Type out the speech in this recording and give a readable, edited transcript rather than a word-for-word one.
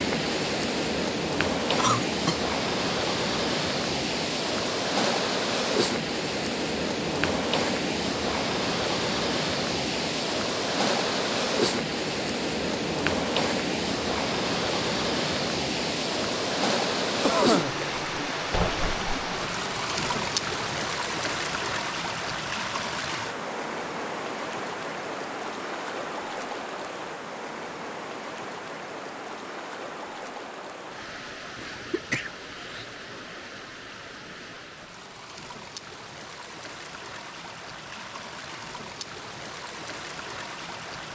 (no speech)